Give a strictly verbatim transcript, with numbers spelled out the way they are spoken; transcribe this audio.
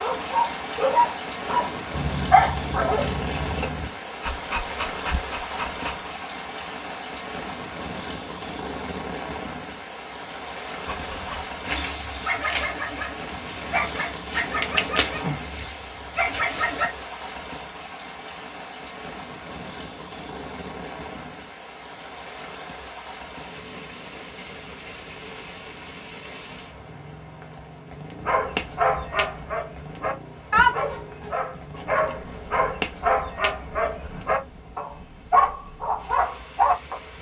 (no speech)